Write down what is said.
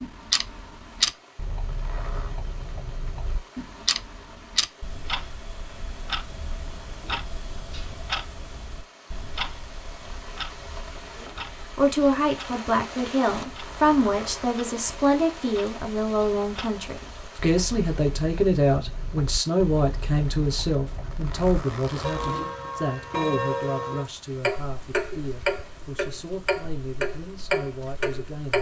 or to a height called Blackford Hill, from which there was a splendid view of the lowland country. Scarcely had they taken it out when Snow White came to herself and told them what had happened. That all her blood rushed to her heart with fear, for she saw plainly that little Snow White was again